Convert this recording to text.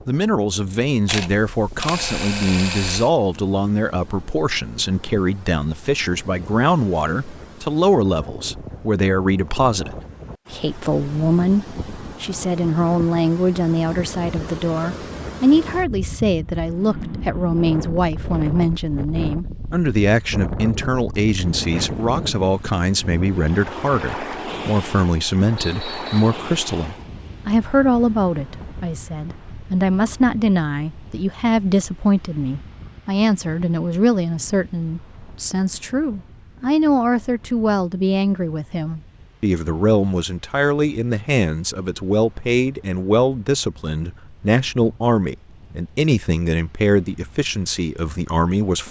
The minerals of veins are therefore constantly being dissolved along their upper portions and carried down the fissures by groundwater to lower levels, where they are redeposited. "Hateful woman," she said in her own language on the outer side of the door. I need hardly say that I looked at Romayne's wife when I mentioned the name. Under the action of internal agencies, rocks of all kinds may be rendered harder, more firmly cemented, and more crystalline. "I have heard all about it," I said, "and I must not deny that you have disappointed me." I answered, and it was really in a certain sense true. I know Arthur too well to be angry with him. If the realm was entirely in the hands of its well-paid and well-disciplined national army, and anything that impaired the efficiency of the army was